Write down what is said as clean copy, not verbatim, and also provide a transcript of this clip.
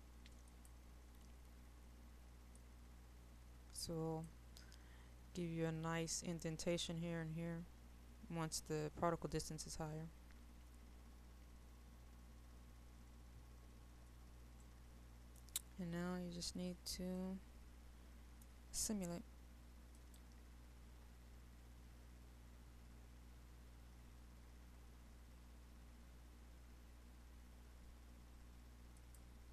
So we'll give you a nice indentation here and here once the particle distance is higher. And now you just need to simulate.